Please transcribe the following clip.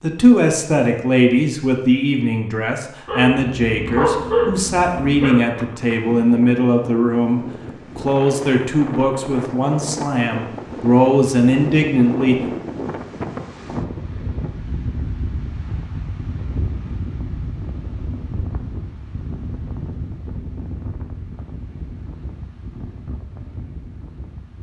The two aesthetic ladies with the evening dress and the Jakers, who sat reading at the table in the middle of the room, closed their two books with one slam, rose and indignantly